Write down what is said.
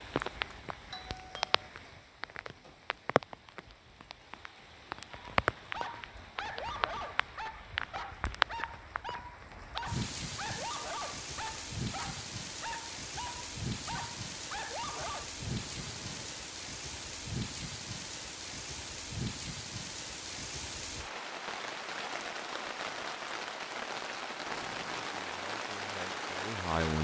Highland.